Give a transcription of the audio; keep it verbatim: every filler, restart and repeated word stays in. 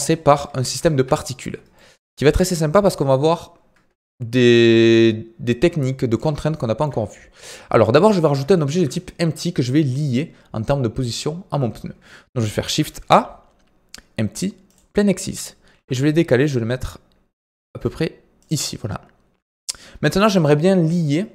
par un système de particules qui va être assez sympa parce qu'on va voir des, des techniques de contraintes qu'on n'a pas encore vues. Alors d'abord, je vais rajouter un objet de type empty que je vais lier en termes de position à mon pneu. Donc je vais faire Shift A, empty, plane axis. Et je vais le décaler, je vais le mettre à peu près ici. Voilà. Maintenant, j'aimerais bien lier